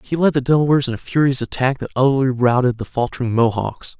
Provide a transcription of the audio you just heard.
He led the Delawares in a furious attack that utterly routed the faltering Mohawks.